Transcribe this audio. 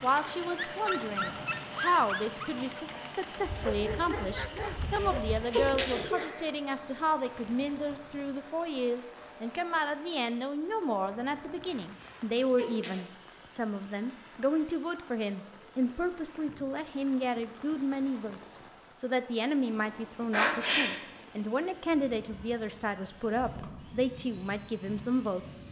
While she was wondering how this could be successfully accomplished, some of the other girls were cogitating as to how they could meander through the 4 years and come out at the end knowing no more than at the beginning. They were even, some of them, going to vote for him, and purposely to let him get a good many votes, so that the enemy might be thrown off the scent, and when a candidate of the other side was put up, they too might give him some votes.